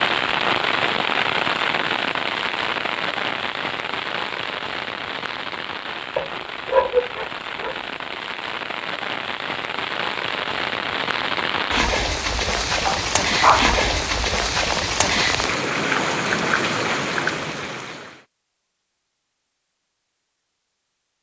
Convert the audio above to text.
(no speech)